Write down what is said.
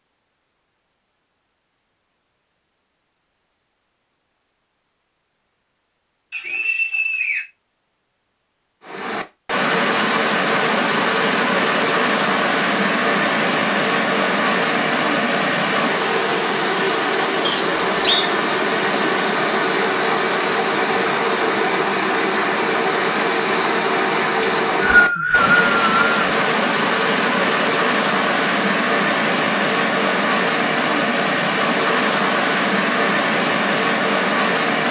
(no speech)